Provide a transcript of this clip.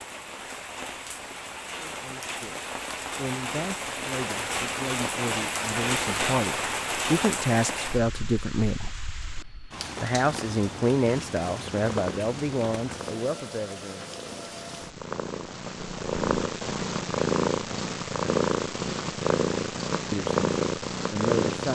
When Darth Vader was waiting for the Revolution party, different tasks fell to different men. The house is in Queen Anne style, surrounded by velvety lawns, a wealth of evergreens.